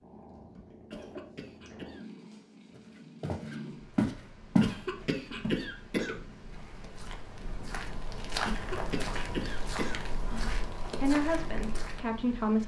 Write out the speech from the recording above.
And her husband, Captain Thomas